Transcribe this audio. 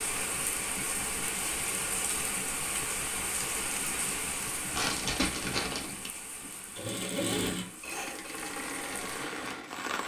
(no speech)